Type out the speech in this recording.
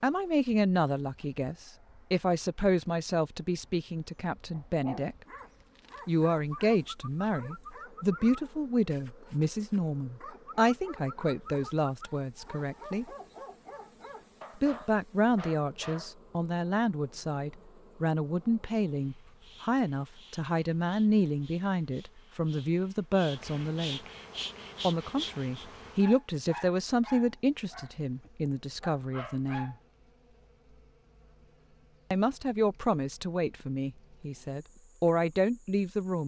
Am I making another lucky guess if I suppose myself to be speaking to Captain Bennydeck? You are engaged to marry the beautiful widow, Mrs. Norman. I think I quote those last words correctly. Built back round the archers, on their landward side, ran a wooden paling, high enough to hide a man kneeling behind it from the view of the birds on the lake. On the contrary, he looked as if there was something that interested him in the discovery of the name. "I must have your promise to wait for me," he said, "or I don't leave the room."